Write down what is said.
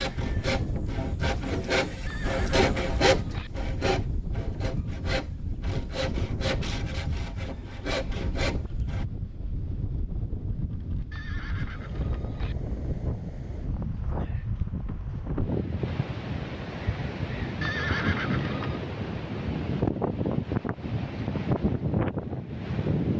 (no speech)